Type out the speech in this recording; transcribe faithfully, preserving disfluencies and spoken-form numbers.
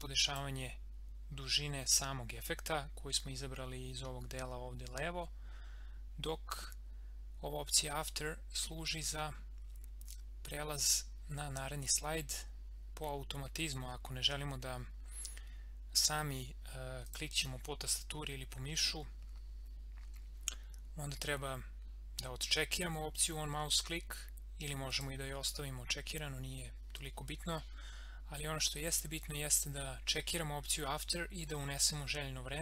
podešavanje dužine samog efekta koji smo izabrali iz ovog dela ovdje levo, dok ova opcija After služi za prelaz na naredni slajd po automatizmu. Ako ne želimo da sami e, klikćemo po tastaturi ili po mišu, onda treba da odčekiramo opciju on mouse click ili možemo i da je ostavimo čekirano, nije toliko bitno, ali ono što jeste bitno jeste da čekiramo opciju After i da unesemo željeno vreme.